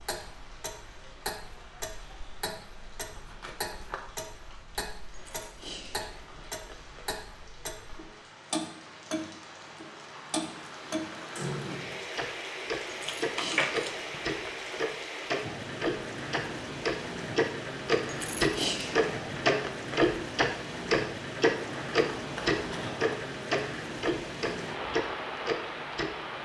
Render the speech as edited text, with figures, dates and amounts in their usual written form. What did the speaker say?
(no speech)